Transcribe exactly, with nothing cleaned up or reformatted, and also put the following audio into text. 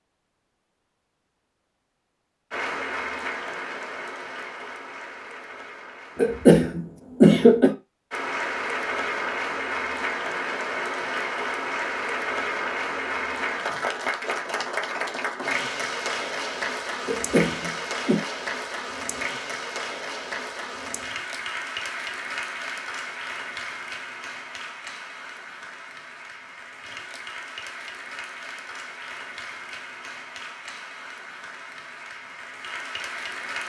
(no speech)